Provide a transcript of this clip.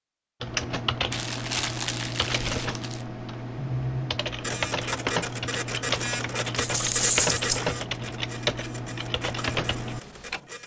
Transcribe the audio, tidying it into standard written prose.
(no speech)